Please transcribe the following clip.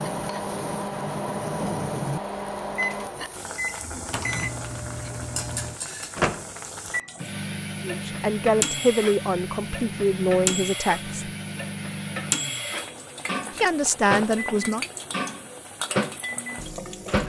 and galloped heavily on, completely ignoring his attacks. He understood that it was not